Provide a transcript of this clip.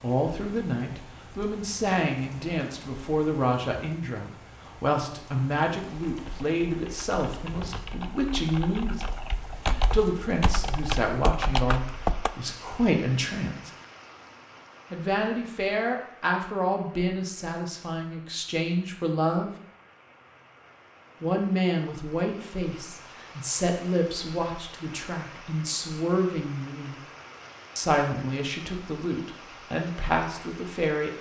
All through the night the women sang and danced before the Raja Indra, whilst a magic lute played of itself the most bewitching music, till the prince, who sat watching it all, was quite entranced. Had Vanity Fair after all been a satisfying exchange for love? One man with white face and set lips watched the track unswervingly, silently, as she took the lute and passed with the fairy